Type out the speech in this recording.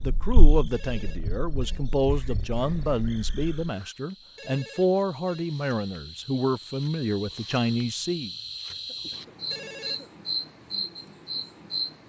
The crew of the Tankadere was composed of John Bunsby, the master, and 4 hardy mariners who were familiar with the Chinese sea.